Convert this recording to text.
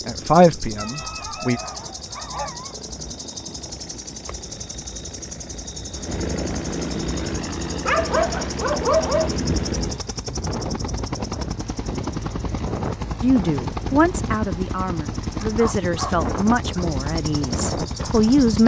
At 5 p.m., we... Once out of the armor, the visitors felt much more at ease. We'll use